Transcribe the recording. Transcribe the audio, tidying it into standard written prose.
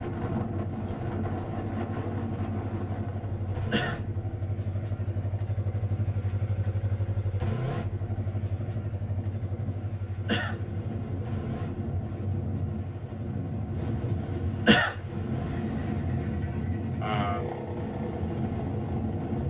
(no speech)